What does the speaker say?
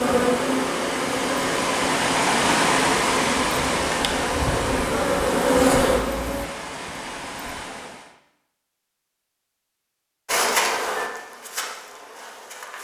(no speech)